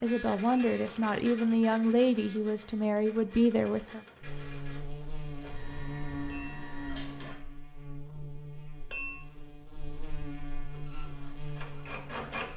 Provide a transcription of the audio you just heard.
Isabel wondered if not even the young lady he was to marry would be there with her.